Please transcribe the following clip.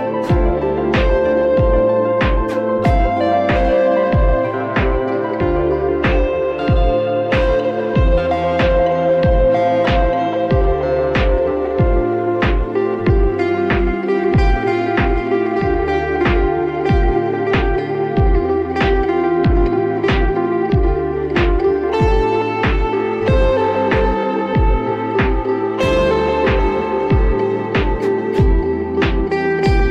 (no speech)